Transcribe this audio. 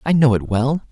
I know it well.